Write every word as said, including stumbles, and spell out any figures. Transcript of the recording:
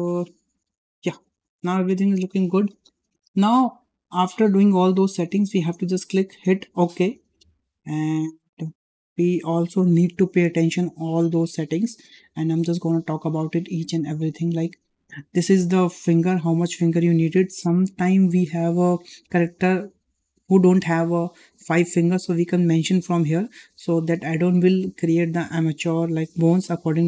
Uh, yeah, now everything is looking good. Now, after doing all those settings, we have to just click hit OK. And we also need to pay attention all those settings. And I'm just going to talk about it each and everything. Like, this is the finger, how much finger you needed. Sometime we have a character who don't have a five fingers, so we can mention from here, so that add-on will create the amateur like bones according